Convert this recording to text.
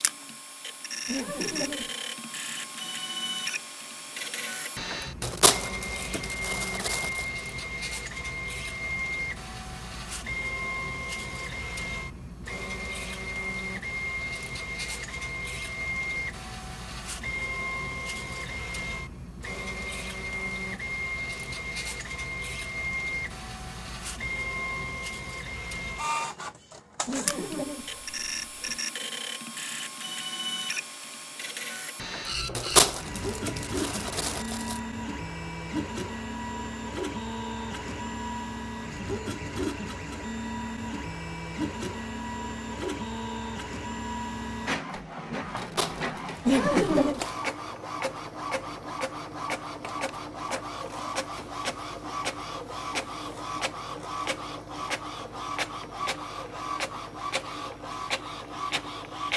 (no speech)